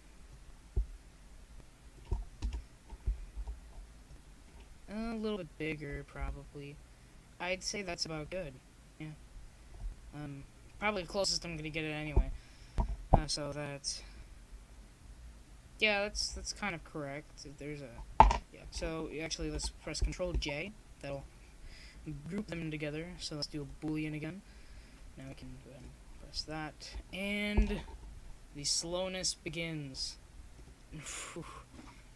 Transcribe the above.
A little bit bigger, probably. I'd say that's about good. Yeah. Probably the closest I'm gonna get it anyway. So that's... Yeah, that's kind of correct. There's a... Yeah, so actually let's press Control J. That'll group them together. So let's do a Boolean again. Now we can go ahead and press that. And the slowness begins.